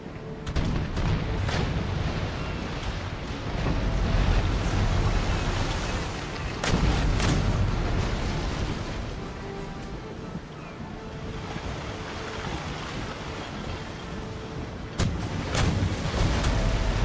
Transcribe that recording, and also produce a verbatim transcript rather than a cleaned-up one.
(no speech)